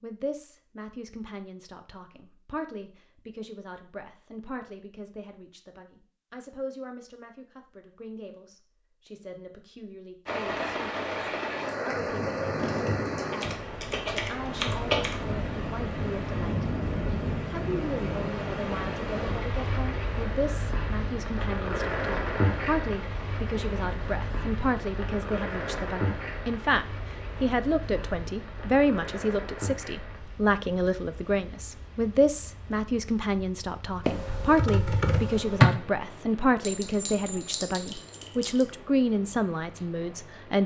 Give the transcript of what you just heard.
With this, Matthew's companion stopped talking, partly because she was out of breath, and partly because they had reached the buggy. "I suppose you are Mr. Matthew Cuthbert of Green Gables?" she said in a peculiarly cold, sweet voice. "Other people may be but I shall always call it the White Bee of Delight. Have we really only another mile to go before we get home?" With this, Matthew's companion stopped talking, partly because she was out of breath, and partly because they had reached the buggy. In fact, he had looked at 20 very much as he looked at 60, lacking a little of the greyness. With this, Matthew's companion stopped talking, partly because she was out of breath, and partly because they had reached the buggy, which looked green in some lights and moods, and